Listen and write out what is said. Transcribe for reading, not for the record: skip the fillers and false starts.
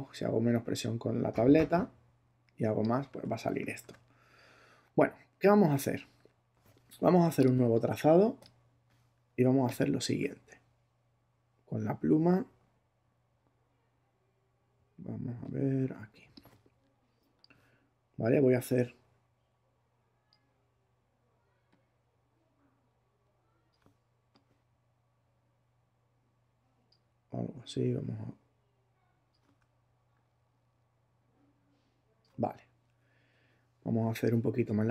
si hago menos presión con la tableta y hago más, pues va a salir esto. Bueno, ¿qué vamos a hacer? Vamos a hacer un nuevo trazado y vamos a hacer lo siguiente. Con la pluma, vamos a ver aquí. Vale, voy a hacer algo así, vamos a... Vale, vamos a hacer un poquito más